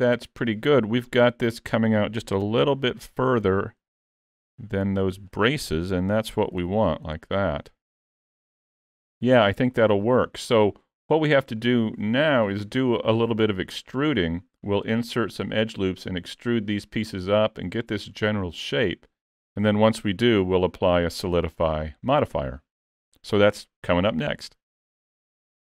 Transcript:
that's pretty good. We've got this coming out just a little bit further than those braces, and that's what we want, like that. Yeah, I think that'll work. So what we have to do now is do a little bit of extruding. We'll insert some edge loops and extrude these pieces up and get this general shape. And then once we do, we'll apply a solidify modifier. So that's coming up next.